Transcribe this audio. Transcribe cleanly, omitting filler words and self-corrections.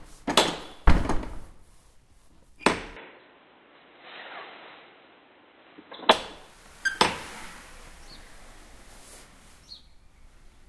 (no speech)